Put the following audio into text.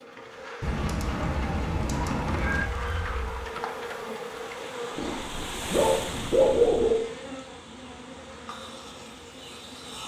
(no speech)